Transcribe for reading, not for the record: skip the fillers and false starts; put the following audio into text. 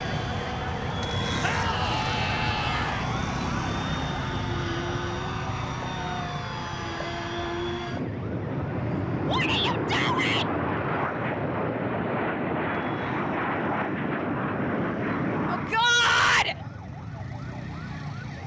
What are you doing? Oh, God!